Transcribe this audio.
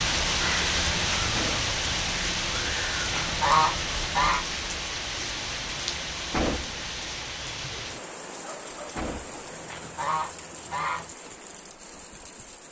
(no speech)